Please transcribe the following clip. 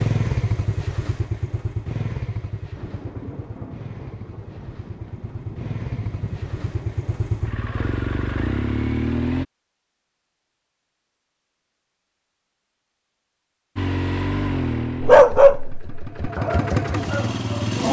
(no speech)